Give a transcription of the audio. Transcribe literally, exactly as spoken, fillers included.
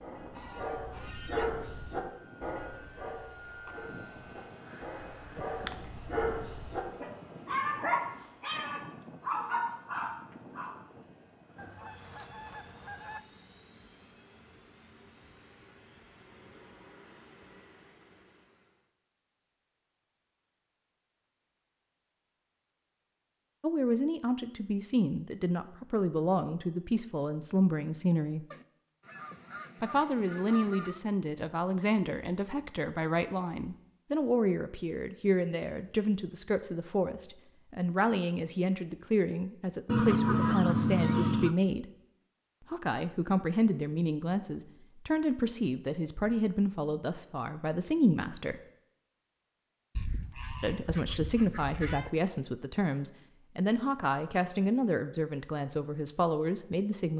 Nowhere was any object to be seen that did not properly belong to the peaceful and slumbering scenery. My father is lineally descended of Alexander and of Hector by right line. Then a warrior appeared, here and there, driven to the skirts of the forest, and rallying as he entered the clearing, as at the place where the final stand was to be made. Hawkeye, who comprehended their meaning glances, turned and perceived that his party had been followed thus far by the singing master. As much to signify his acquiescence with the terms, and then Hawkeye, casting another observant glance over his followers, made the signal